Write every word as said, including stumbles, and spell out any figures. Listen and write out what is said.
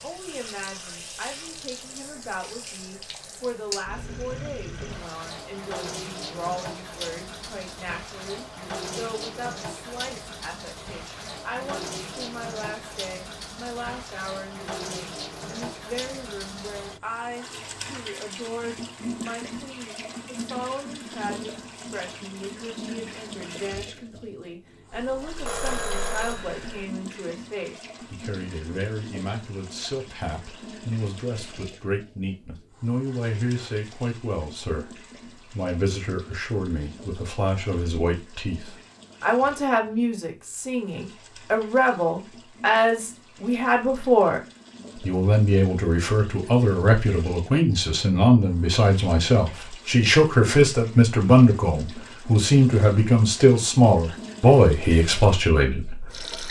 Only imagine, I've been taking him about with me for the last four days, he went on, indulging in drawling words quite naturally, though without the slightest affectation. I want to spend my last day, my last hour in this room, in this very room where I, who adored my queen, the solemn and tragic expression with which he had entered vanished completely, and a look of something childlike came into his face. He carried a very immaculate silk hat, and was dressed with great neatness. Know you by hearsay quite well, sir, my visitor assured me with a flash of his white teeth. I want to have music, singing, a revel, as we had before. You will then be able to refer to other reputable acquaintances in London besides myself. She shook her fist at Mister Bundercombe, who seemed to have become still smaller. Boy, he expostulated.